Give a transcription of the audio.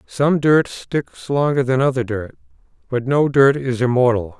Some dirt sticks longer than other dirt, but no dirt is immortal.